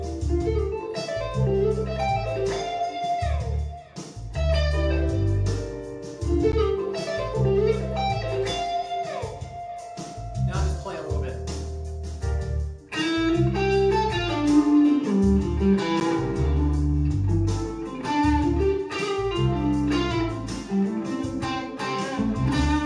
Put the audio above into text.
(no speech)